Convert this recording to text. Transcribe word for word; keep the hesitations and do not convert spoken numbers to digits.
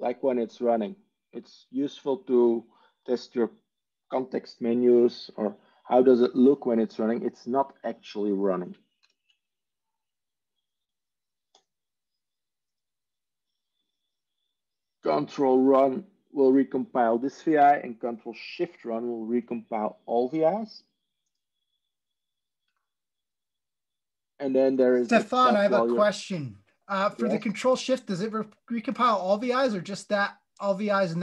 like when it's running. It's useful to test your context menus or how does it look when it's running. It's not actually running. Control run will recompile this V I and Control Shift run will recompile all V Is. And then there is Stefan, I have a question. Uh, for yes. the Control Shift, does it re recompile all V Is or just that all V Is and